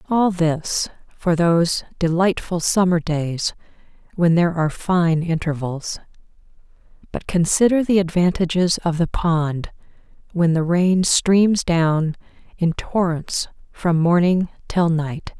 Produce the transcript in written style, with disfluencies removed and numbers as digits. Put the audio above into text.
All this for those delightful summer days when there are fine intervals. But consider the advantages of the pond when the rain streams down in torrents from morning till night.